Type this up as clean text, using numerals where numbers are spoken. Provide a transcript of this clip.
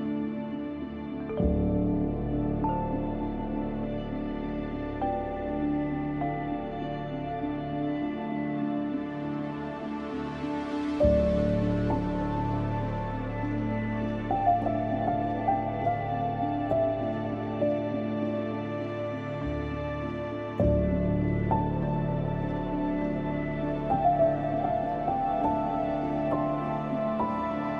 (no speech)